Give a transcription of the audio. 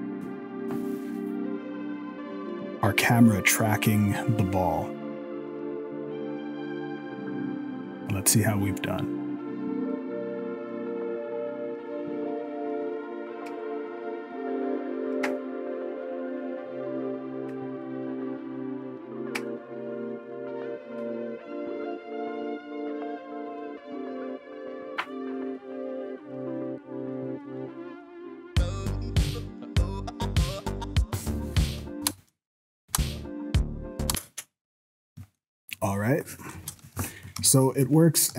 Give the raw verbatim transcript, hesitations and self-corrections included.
Our camera tracking the ball. Let's see how we've done. All right. So it works